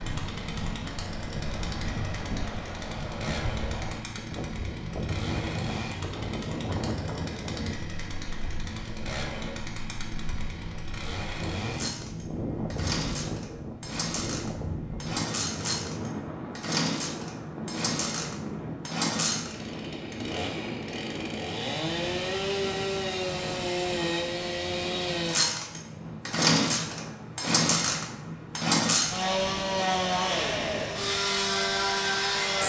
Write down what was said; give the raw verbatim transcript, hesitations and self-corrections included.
(no speech)